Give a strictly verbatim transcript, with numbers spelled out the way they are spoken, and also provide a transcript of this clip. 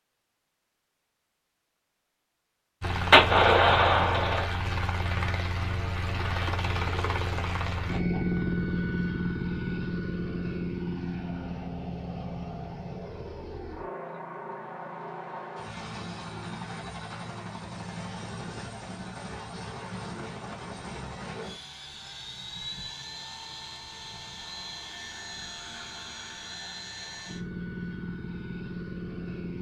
(no speech)